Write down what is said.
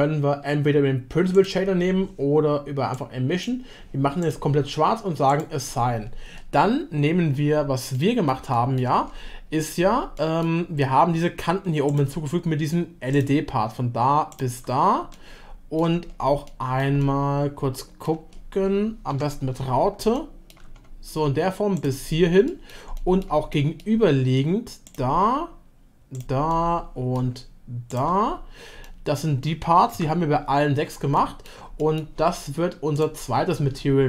können wir entweder den Principal Shader nehmen oder über einfach Emission. Wir machen jetzt komplett schwarz und sagen Assign. Dann nehmen wir, was wir gemacht haben, ja, ist ja, wir haben diese Kanten hier oben hinzugefügt mit diesem LED-Part von da bis da und auch einmal kurz gucken, am besten mit Raute, so in der Form bis hierhin und auch gegenüberliegend da, da und da. Das sind die Parts, die haben wir bei allen 6 gemacht und das wird unser zweites Material